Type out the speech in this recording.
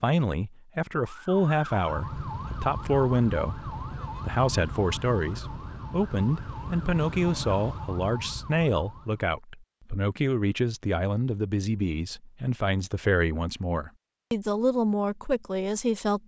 Finally, after a full half hour, a top-floor window, the house had 4 stories, opened, and Pinocchio saw a large snail look out. Pinocchio reaches the island of the busy bees and finds the fairy once more. He breathed a little more quickly as he felt